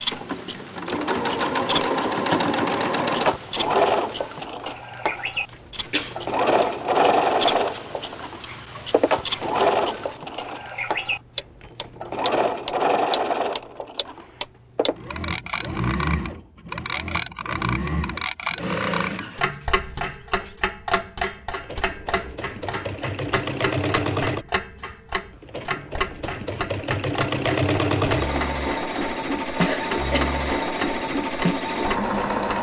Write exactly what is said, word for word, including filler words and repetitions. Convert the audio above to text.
(no speech)